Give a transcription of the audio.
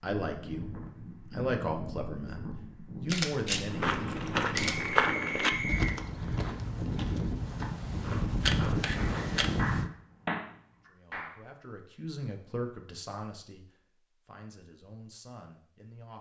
I like you. I like all clever men. You more than anything. Who, after accusing a clerk of dishonesty, finds that his own son in the office